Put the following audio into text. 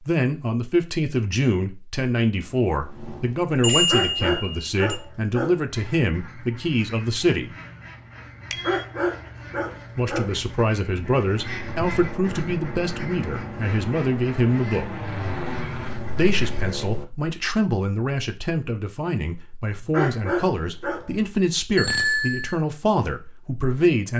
Then, on the 15th of June, 1094, the governor went to the camp of the Cid and delivered to him the keys of the city. Much to the surprise of his brothers, Alfred proved to be the best reader, and his mother gave him the book. Dacia's pencil might tremble in the rash attempt of defining, by forms and colors, the infinite Spirit, the Eternal Father, who pervades